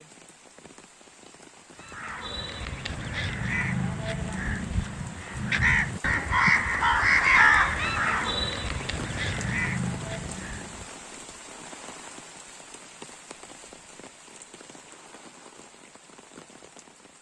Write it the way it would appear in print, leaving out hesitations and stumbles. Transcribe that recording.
(no speech)